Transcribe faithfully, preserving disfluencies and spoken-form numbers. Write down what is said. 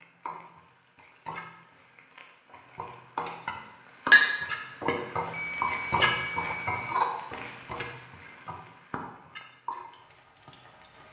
(no speech)